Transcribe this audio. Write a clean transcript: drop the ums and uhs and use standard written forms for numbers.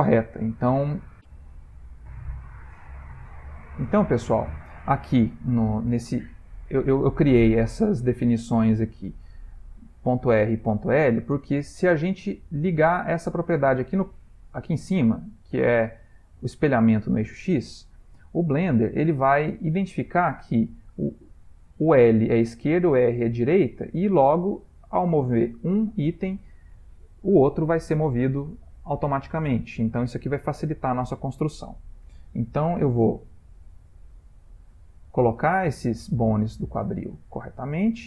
correta. Então pessoal, aqui eu criei essas definições aqui, .r e .l, porque se a gente ligar essa propriedade aqui em cima, que é o espelhamento no eixo X, o Blender ele vai identificar que o L é esquerda, o R é direita, e logo, ao mover um item, o outro vai ser movido automaticamente. Então isso aqui vai facilitar a nossa construção. Então eu vou colocar esses bones do quadril corretamente